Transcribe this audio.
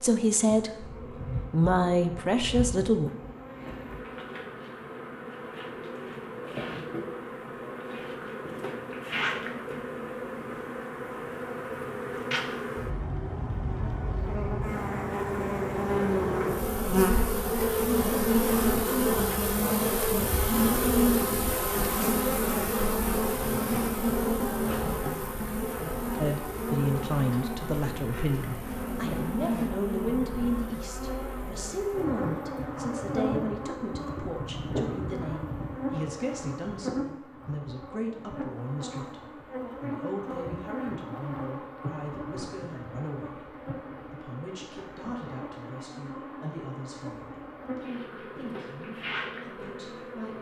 So he said, "My precious little woman." He inclined to the latter opinion. I had never known the wind to be in the east for a single moment since the day when he took me to the porch to read the name. He had scarcely done so, and there was a great uproar in the street, and the old lady hurrying to the window cried that Whisker had run away, upon which Kit darted out to the rescue, and the others followed.